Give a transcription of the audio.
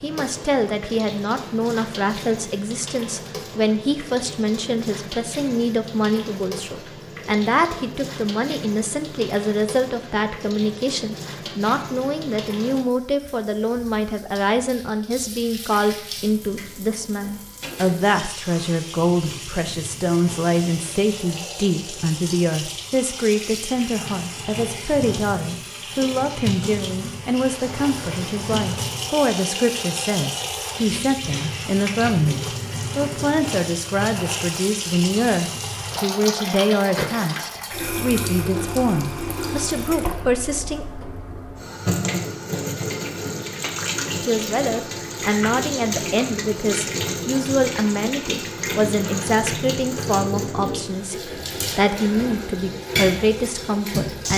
He must tell that he had not known of Raphael's existence when he first mentioned his pressing need of money to Bulstrode, and that he took the money innocently as a result of that communication, not knowing that a new motive for the loan might have arisen on his being called into this man. A vast treasure of gold and precious stones lies in safety deep under the earth. This grieved the tender heart of his pretty daughter, who loved him dearly and was the comfort of his life. For the scripture says, he set them in the firmament. For plants are described as produced in the earth, to which they are attached, received its form. Mr. Brooke, persisting to his weather and nodding at the end with his usual amenity, was an exasperating form of obstinacy that he knew to be her greatest comfort.